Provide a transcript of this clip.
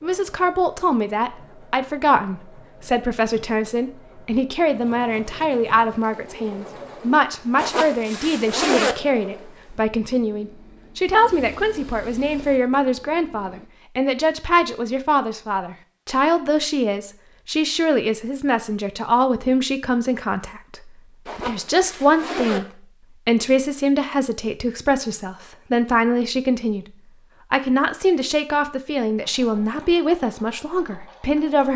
"Mrs. Carr-Boldt told me that. I'd forgotten," said Professor Tennyson, and he carried the matter entirely out of Margaret's hands, much, much further indeed than she would have carried it, by continuing, "She tells me that Quincyport was named for your mother's grandfather, and that Judge Paget was your father's father. Child though she is, she surely is his messenger to all with whom she comes in contact. But there's just one thing," and Teresa seemed to hesitate to express herself, then finally she continued, "I cannot seem to shake off the feeling that she will not be with us much longer, pinned it over